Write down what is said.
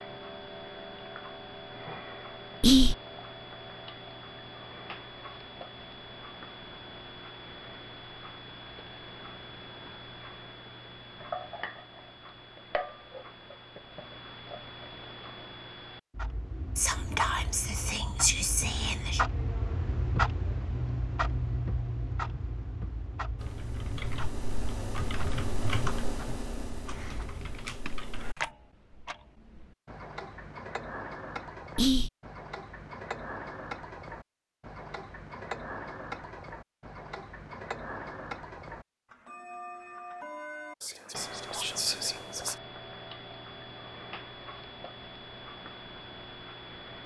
Sometimes the things you see in the